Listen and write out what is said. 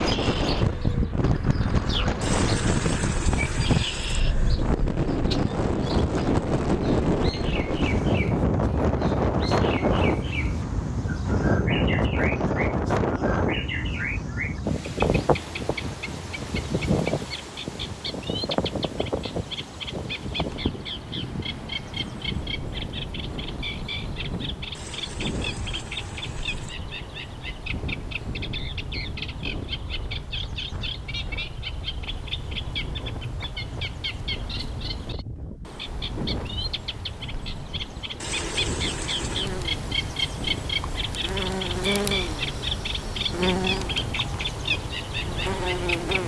(no speech)